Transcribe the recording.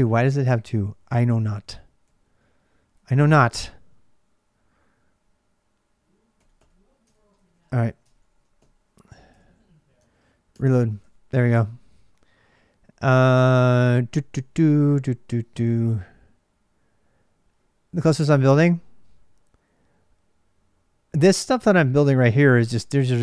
Why does it have 2? I know not. I know not. All right. Reload. There we go. The closest I'm building. This stuff that I'm building right here is just, there's